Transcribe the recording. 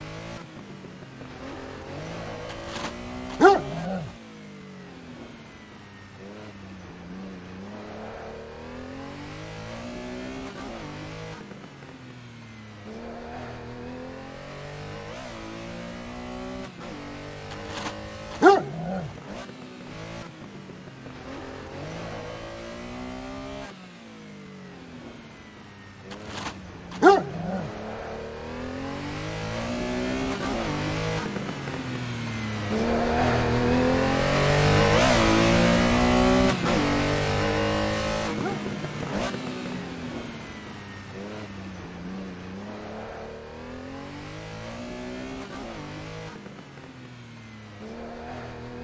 (no speech)